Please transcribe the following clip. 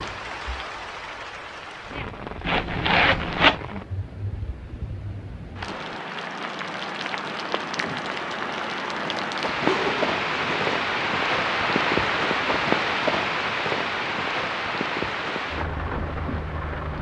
(no speech)